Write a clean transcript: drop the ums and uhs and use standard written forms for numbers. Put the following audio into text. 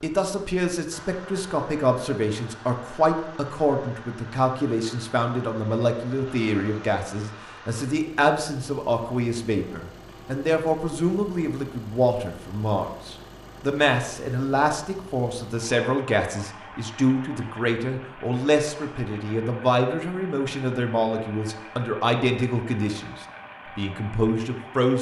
It thus appears that spectroscopic observations are quite accordant with the calculations founded on the molecular theory of gases as to the absence of aqueous vapor, and therefore presumably of liquid water from Mars. The mass and elastic force of the several gases is due to the greater or less rapidity of the vibratory motion of their molecules under identical conditions, being composed of frozen